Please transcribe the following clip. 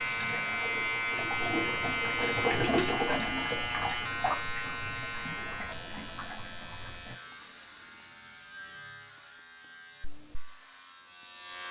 (no speech)